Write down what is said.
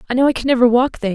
I know I can never walk there.